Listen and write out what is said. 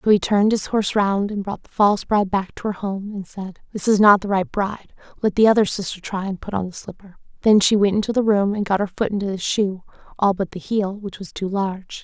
But he turned his horse round and brought the false bride back to her home and said, "This is not the right bride. Let the other sister try and put on the slipper." Then she went into the room and got her foot into the shoe, all but the heel, which was too large.